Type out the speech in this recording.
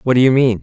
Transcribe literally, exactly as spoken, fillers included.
What do you mean?